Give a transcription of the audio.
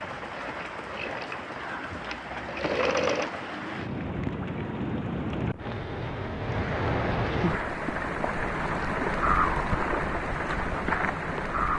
(no speech)